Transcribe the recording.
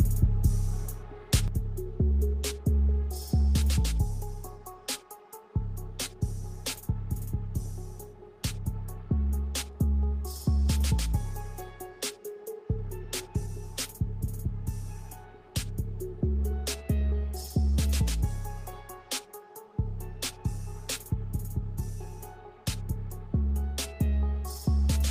(no speech)